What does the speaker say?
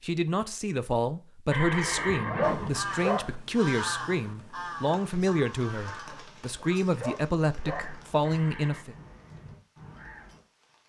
She did not see the fall, but heard his scream, the strange, peculiar scream, long familiar to her, the scream of the epileptic falling in a fit.